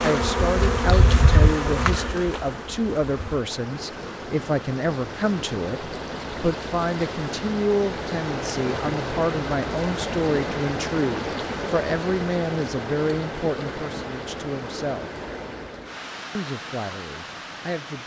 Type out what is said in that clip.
I've started out to tell you the history of two other persons, if I can ever come to it, but find a continual tendency on the part of my own story to intrude, for every man is a very important personage to himself. In terms of flattery, I have the